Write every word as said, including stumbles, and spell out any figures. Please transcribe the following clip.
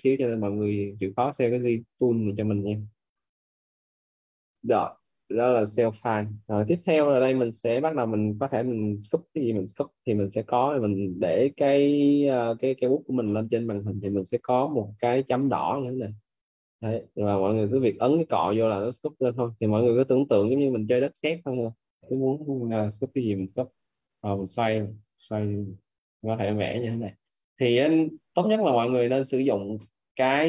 xíu, cho nên mọi người chịu khó xem cái Ztool này cho mình nha. Rồi, đó là save file. Rồi tiếp theo là đây mình sẽ bắt đầu mình có thể mình scoop cái gì mình scoop thì mình sẽ có mình để cái cái cái bút của mình lên trên màn hình thì mình sẽ có một cái chấm đỏ như thế này. Đấy, và mọi người cứ việc ấn cái cọ vô là nó scoop lên thôi. Thì mọi người cứ tưởng tượng giống như mình chơi đất sét thôi. Cứ muốn uh, scoop cái gì mình scoop. Rồi mình xoay xoay có thể vẽ như thế này. Thì tốt nhất là mọi người nên sử dụng cái